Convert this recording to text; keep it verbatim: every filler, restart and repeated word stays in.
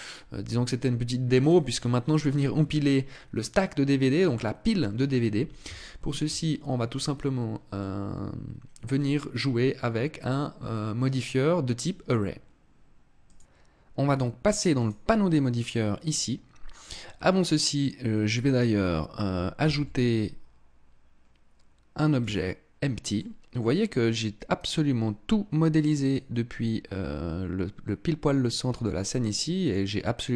Euh, disons que c'était une petite démo, puisque maintenant je vais venir empiler le stack de D V D, donc la pile de D V D. Pour ceci, on va tout simplement euh, venir jouer avec un euh, modifieur de type Array. On va donc passer dans le panneau des modifieurs ici. Avant ceci, euh, je vais d'ailleurs euh, ajouter un objet empty. Vous voyez que j'ai absolument tout modélisé depuis euh, le, le pile poil le centre de la scène ici, et j'ai absolument